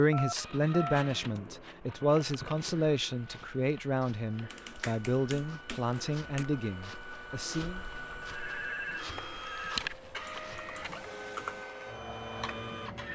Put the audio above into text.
During his splendid banishment, it was his consolation to create round him, by building, planting, and digging, a scene